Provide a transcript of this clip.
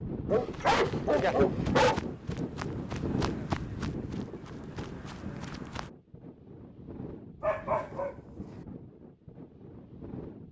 Yeah.